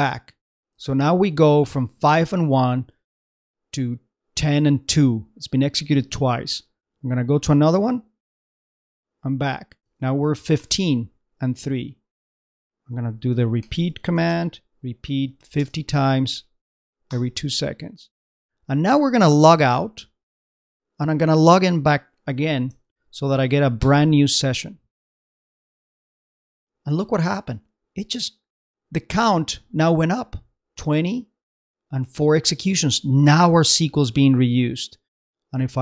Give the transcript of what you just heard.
back. So now we go from 5 and 1 to 10 and 2. It's been executed twice. I'm going to go to another one. I'm back. Now we're 15 and 3. I'm going to do the repeat command, repeat 50 times every 2 seconds. And now we're going to log out, and I'm going to log in back again so that I get a brand new session. And look what happened. The count now went up. 20 and 4 executions. Now our SQL is being reused. And if